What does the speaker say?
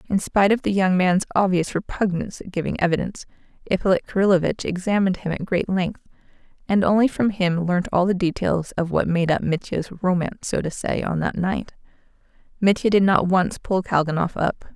In spite of the young man's obvious repugnance at giving evidence, Ippolit Kirillovich examined him at great length, and only from him learnt all the details of what made up Mitya's romance, so to say, on that night. Mitya did not once pull Kalganov up,